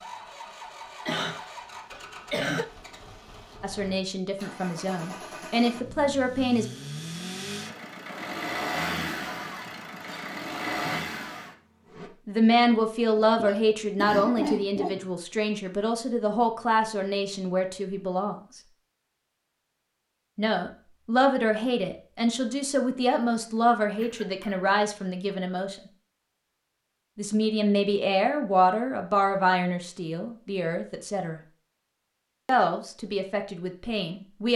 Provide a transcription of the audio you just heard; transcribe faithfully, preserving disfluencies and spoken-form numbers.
As for a nation different from his own, and if the pleasure or pain is the man will feel love or hatred not only to the individual stranger, but also to the whole class or nation whereto he belongs. Note, love it or hate it, and shall do so with the utmost love or hatred that can arise from the given emotion. This medium may be air, water, a bar of iron or steel, the earth, et cetera. Ourselves, to be affected with pain, we